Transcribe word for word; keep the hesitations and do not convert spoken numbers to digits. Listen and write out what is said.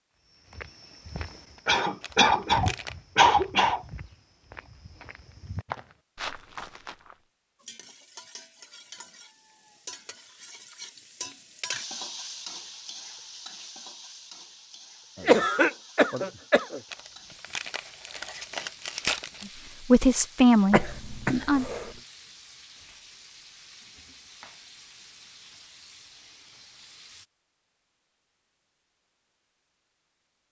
With his family. On.